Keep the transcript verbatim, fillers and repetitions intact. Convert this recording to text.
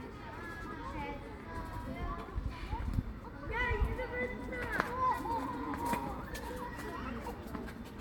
(no speech)